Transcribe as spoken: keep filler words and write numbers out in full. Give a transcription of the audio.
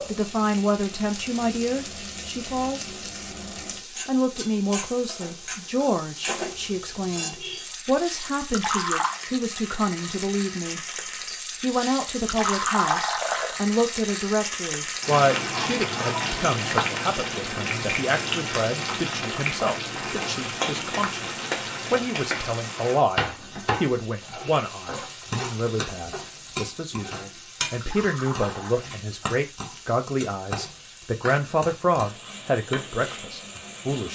"Did the fine weather tempt you, my dear?" she paused, and looked at me more closely. "George!" she exclaimed, "what has happened to you?" He was too cunning to believe me. He went out to the public house and looked at a directory. Why, cheating had become such a habit with him that he actually tried to cheat himself, to cheat his conscience. When he was telling a lie, he would wink one eye in lily pad, just as usual, and Peter knew by the look in his great goggly eyes that Grandfather Frog had a good breakfast. Foolish